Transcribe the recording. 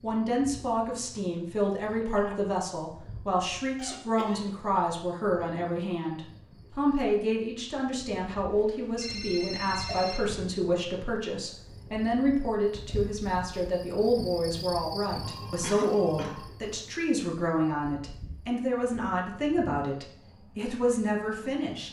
One dense fog of steam filled every part of the vessel, while shrieks, groans, and cries were heard on every hand. Pompey gave each to understand how old he was to be when asked by persons who wished to purchase, and then reported to his master that the old boys were all right. It was so old that trees were growing on it, and there was an odd thing about it. It was never finished.